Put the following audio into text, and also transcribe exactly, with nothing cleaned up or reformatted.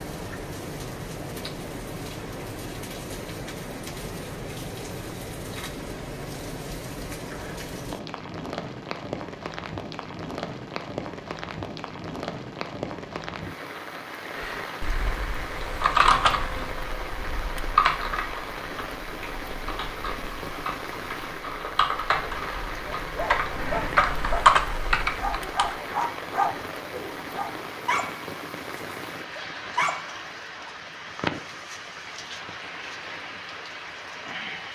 (no speech)